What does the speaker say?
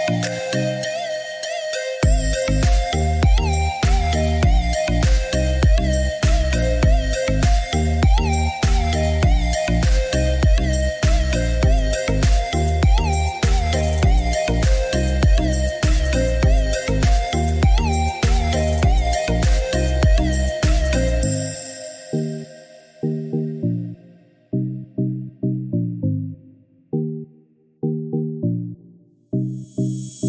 (no speech)